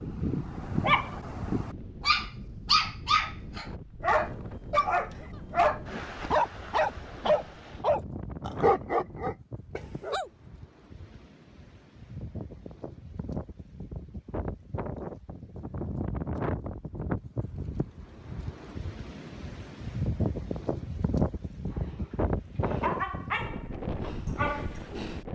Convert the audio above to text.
(no speech)